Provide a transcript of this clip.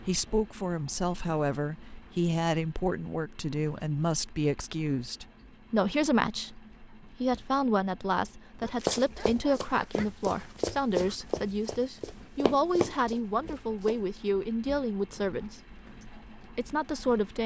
He spoke for himself, however. He had important work to do and must be excused. No, here's a match. He had found one at last that had slipped into a crack in the floor. Saunders, said Eustace, you've always had a wonderful way with you in dealing with servants. It's not the sort of thing